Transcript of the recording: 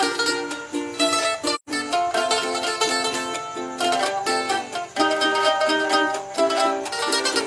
(no speech)